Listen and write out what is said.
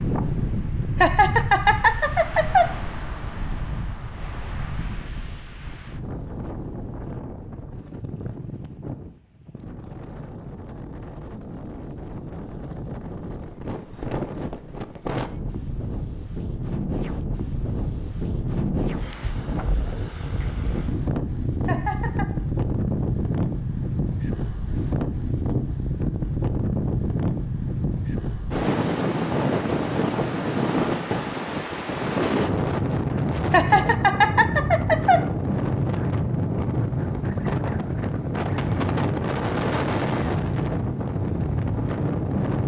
(no speech)